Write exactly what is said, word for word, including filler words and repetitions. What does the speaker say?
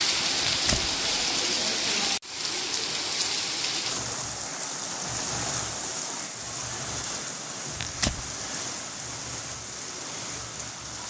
(no speech)